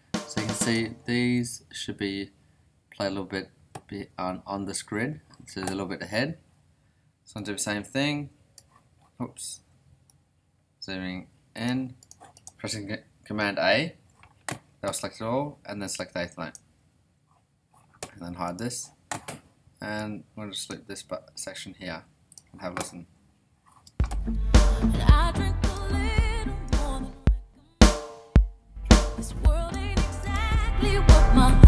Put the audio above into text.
So you can see these should be play a little bit on this grid, so a little bit ahead. So I'll do the same thing. Oops. Zooming in, pressing Command A. That'll select it all, and then select the 8th note. And then hide this. And I'm going to select this section here and have a listen. This world ain't exactly what my